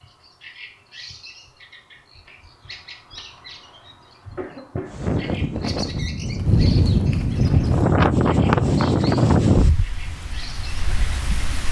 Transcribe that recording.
(no speech)